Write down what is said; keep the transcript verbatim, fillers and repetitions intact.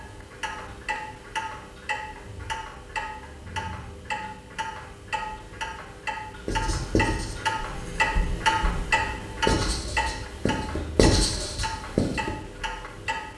(no speech)